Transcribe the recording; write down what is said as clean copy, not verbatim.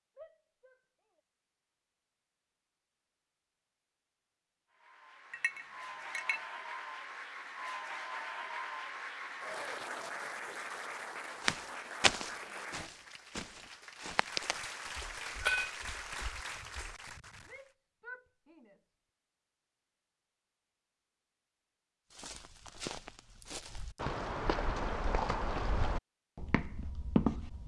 (no speech)